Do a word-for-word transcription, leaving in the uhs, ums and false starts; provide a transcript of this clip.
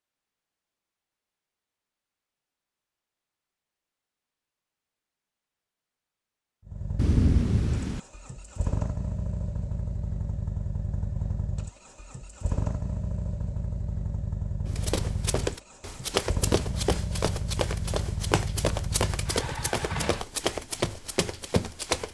(no speech)